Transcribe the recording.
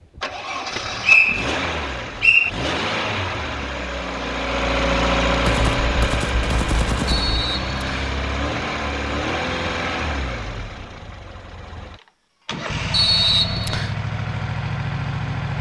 (no speech)